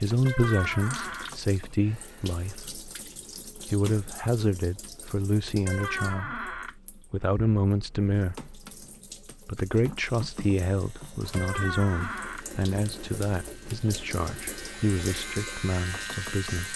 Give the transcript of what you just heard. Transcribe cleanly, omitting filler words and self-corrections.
his own possessions, safety, life, he would have hazarded for Lucy and the child, without a moment's demur. But the great trust he held was not his own, and as to that, his discharge, he was a strict man of business.